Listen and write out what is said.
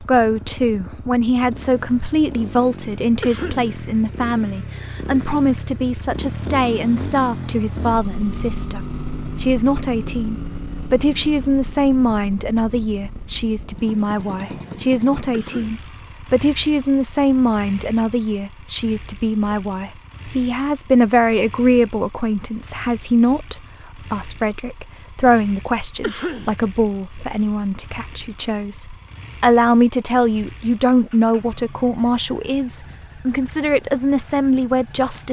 go too, when he had so completely vaulted into his place in the family and promised to be such a stay and staff to his father and sister. She is not 18, but if she is in the same mind another year, she is to be my wife. She is not 18, but if she is in the same mind another year, she is to be my wife. He has been a very agreeable acquaintance, has he not? Asked Frederick, throwing the question like a ball for anyone to catch who chose. Allow me to tell you, you don't know what a court-martial is, and consider it as an assembly where justice